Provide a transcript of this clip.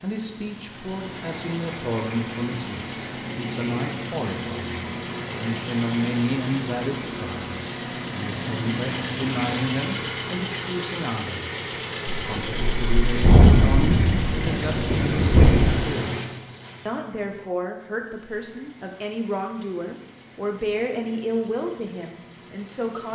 And his speech poured as in a torrent from his lips. His alike horrifying mention of many and varied crimes, and his sudden breath denying them and accusing others, contradictory way of astonishing the blasphemous declarations. Not therefore hurt the person of any wrongdoer, or bear any ill will to him, and so cause